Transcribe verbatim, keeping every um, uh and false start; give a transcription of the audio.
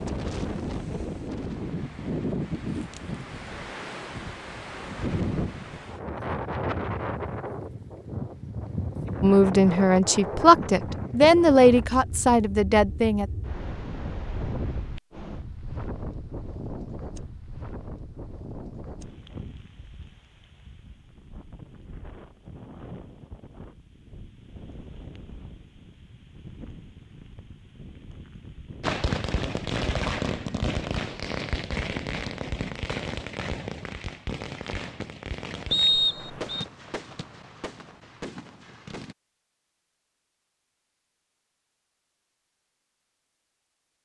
Moved in her and she plucked it. Then the lady caught sight of the dead thing at